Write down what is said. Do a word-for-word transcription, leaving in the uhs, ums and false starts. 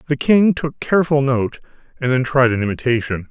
The king took careful note, and then tried an imitation.